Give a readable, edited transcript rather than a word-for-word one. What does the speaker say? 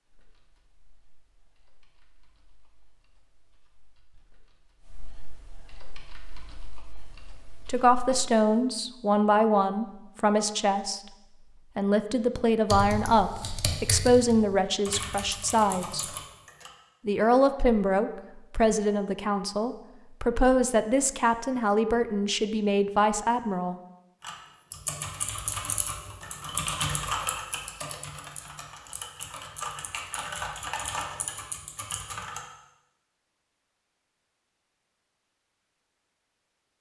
Took off the stones, one by one, from his chest, and lifted the plate of iron up, exposing the wretch's crushed sides. The Earl of Pembroke, President of the Council, proposed that this Captain Halyburton should be made Vice Admiral.